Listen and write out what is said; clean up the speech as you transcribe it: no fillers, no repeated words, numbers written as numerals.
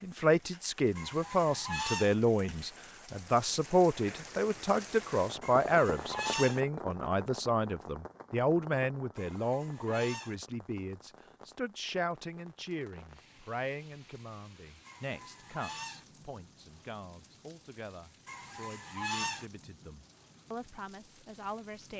Inflated skins were fastened to their loins, and thus supported they were tugged across by Arabs swimming on either side of them. The old men with their long grey grizzly beards stood shouting and cheering, praying and commanding. Next, cuts, points and guards, all together, Troy duly exhibited them. Full of promise, as Oliver stared.